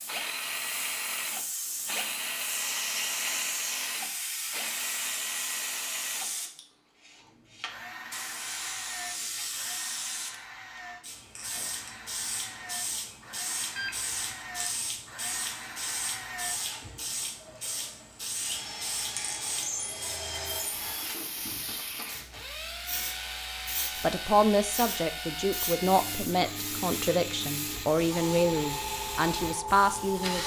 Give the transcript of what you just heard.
But upon this subject the Duke would not permit contradiction, or even raillery, and he was fast losing his